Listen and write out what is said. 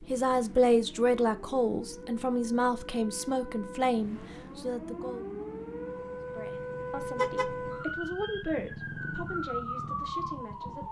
His eyes blazed red like coals, and from his mouth came smoke and flame, so that the gold breath. Asked somebody. It was a wooden bird. Pop and Jay used it as shooting matches at